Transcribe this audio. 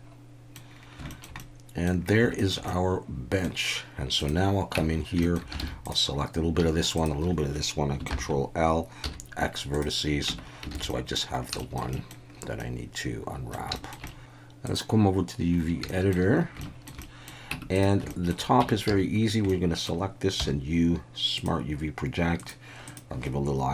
And there is our bench. And so now I'll come in here, I'll select a little bit of this one, a little bit of this one, and Control L, X vertices. So I just have the one that I need to unwrap. Let's come over to the UV editor. And the top is very easy. We're going to select this and use Smart UV Project. I'll give a little